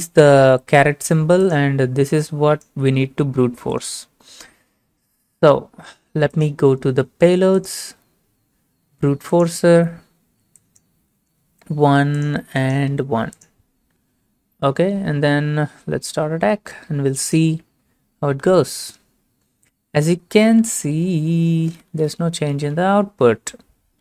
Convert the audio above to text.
the caret symbol, and this is what we need to brute force. So let me go to the payloads, brute forcer 1 and 1. Okay, and then let's start attack and we'll see how it goes. As you can see, there's no change in the output.